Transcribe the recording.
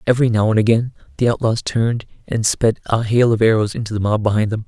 Every now and again, the outlaws turned and sped a hail of arrows into the mob behind them.